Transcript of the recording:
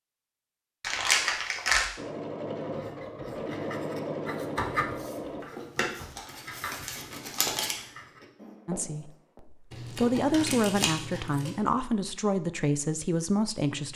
Though the others were of an after time and often destroyed the traces he was most anxious